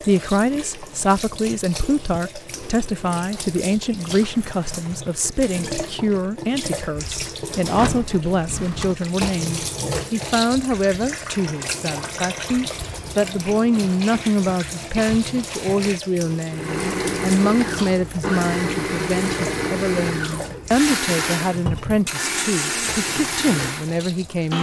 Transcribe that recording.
Theocritus, Sophocles, and Plutarch testify to the ancient Grecian customs of spitting to cure and to curse, and also to bless when children were named. He found, however, to his satisfaction, that the boy knew nothing about his parentage or his real name, and monks made up his mind to prevent his ever learning. The undertaker had an apprentice, too, who kicked him whenever he came